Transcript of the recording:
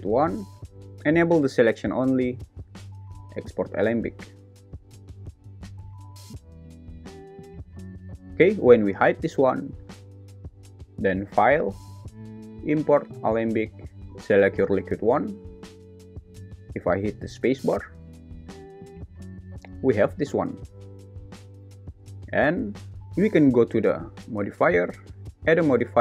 1. Enable the selection only. Export Alembic. Okay, when we hide this one, then File, Import Alembic, select your Liquid One. If I hit the spacebar, we have this one. And we can go to the modifier, add a modifier.